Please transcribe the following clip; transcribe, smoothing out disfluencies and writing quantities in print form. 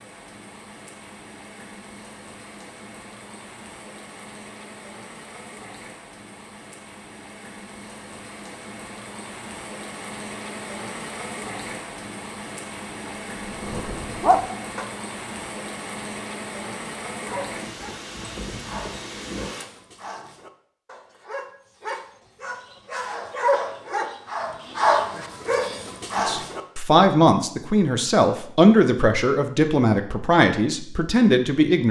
For 5 months, the Queen herself, under the pressure of diplomatic proprieties, pretended to be ignorant